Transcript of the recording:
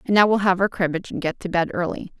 And now we'll have our cribbage and get to bed early.